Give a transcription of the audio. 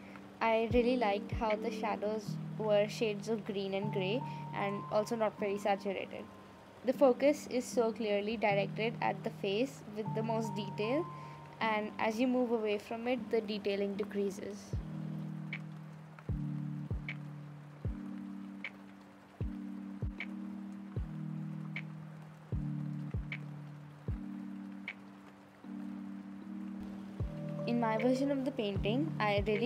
I really liked how the shadows were shades of green and grey and also not very saturated. The focus is so clearly directed at the face with the most detail, and as you move away from it, the detailing decreases. In my version of the painting, I really